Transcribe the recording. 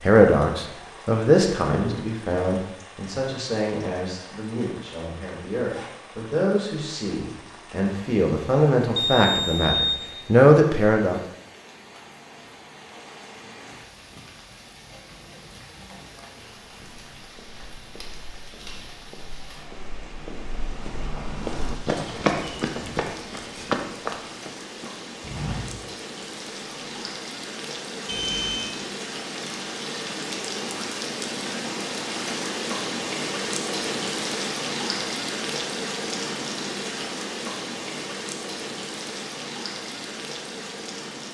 paradox of this kind is to be found in such a saying as, "The meek shall inherit the earth." But those who see and feel the fundamental fact of the matter know that paradox